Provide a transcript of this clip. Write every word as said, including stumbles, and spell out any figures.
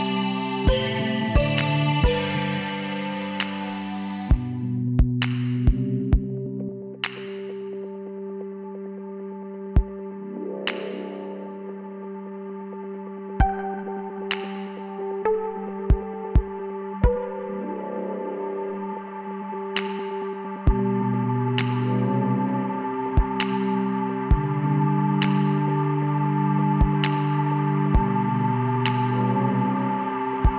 (no speech)